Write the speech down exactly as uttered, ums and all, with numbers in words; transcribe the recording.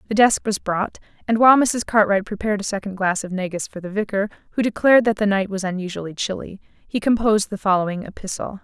The desk was brought, and while Missus Cartwright prepared a second glass of negus for the vicar, who declared that the night was unusually chilly, he composed the following epistle.